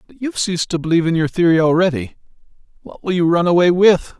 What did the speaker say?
But you've ceased to believe in your theory already. What will you run away with?